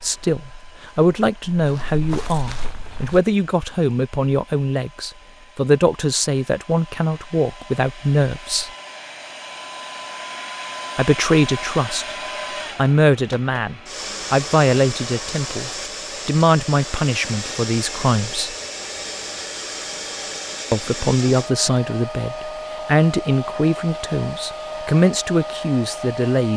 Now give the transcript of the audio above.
Still, I would like to know how you are, and whether you got home upon your own legs, for the doctors say that one cannot walk without nerves. I betrayed a trust. I murdered a man. I violated a temple. Demand my punishment for these crimes. Upon the other side of the bed, and in quavering tones, commenced to accuse the delays